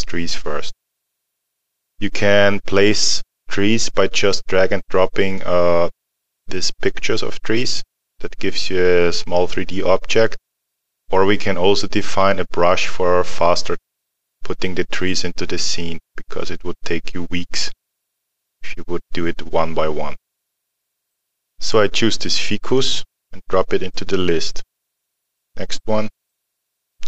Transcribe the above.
trees first. You can place trees by just drag and dropping these pictures of trees. That gives you a small 3D object. Or we can also define a brush for faster putting the trees into the scene, because it would take you weeks if you would do it one by one. So I choose this ficus and drop it into the list. Next one.